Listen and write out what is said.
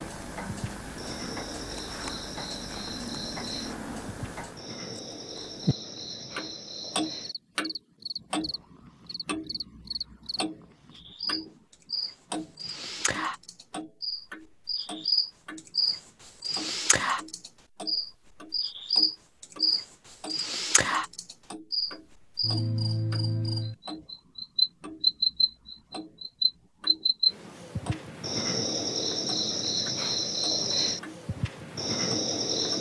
(no speech)